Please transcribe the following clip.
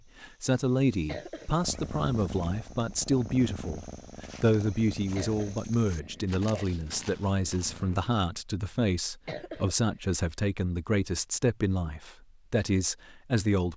sat a lady, past the prime of life but still beautiful, though the beauty was all but merged in the loveliness that rises from the heart to the face of such as have taken the greatest step in life, that is, as the old